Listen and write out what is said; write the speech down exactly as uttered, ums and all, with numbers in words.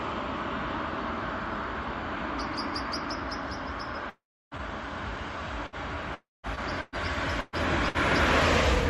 (no speech)